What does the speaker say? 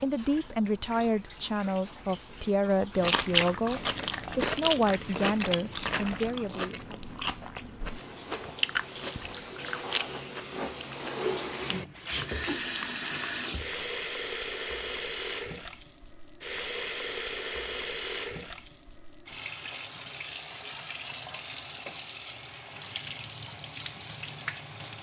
In the deep and retired channels of Tierra del Fuego, the snow-white gander invariably